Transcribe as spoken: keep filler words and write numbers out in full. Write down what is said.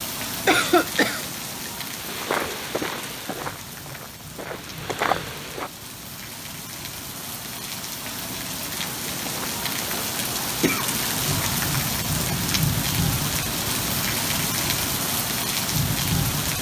(no speech)